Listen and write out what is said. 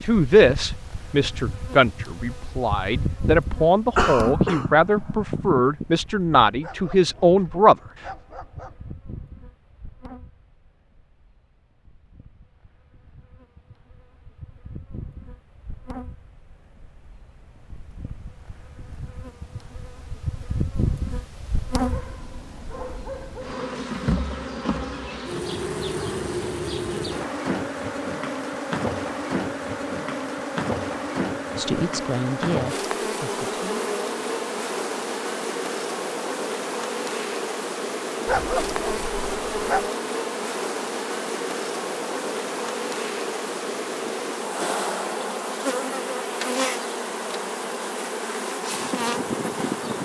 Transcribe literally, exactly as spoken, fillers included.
To this, Mister Gunter replied that upon the whole he rather preferred Mister Noddy to his own brother. To its ground here.